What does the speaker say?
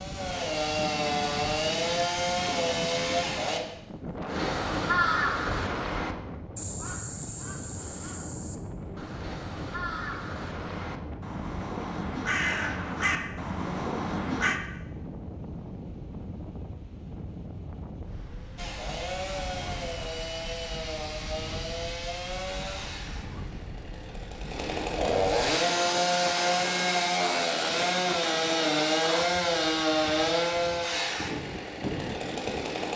(no speech)